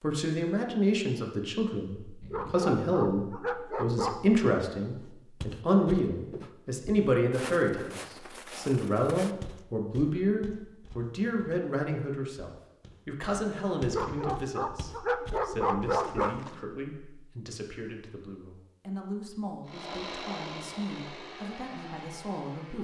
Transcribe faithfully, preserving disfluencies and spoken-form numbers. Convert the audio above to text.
For to the imaginations of the children, Cousin Helen was as interesting and unreal as anybody in the fairy tales, Cinderella, or Bluebeard, or dear Red Riding Hood herself. "Your Cousin Helen is coming to visit us," said Miss Kitty curtly, and disappeared into the blue room. And the loose mole was baked on and smooth, evidently by the swallow of a boot.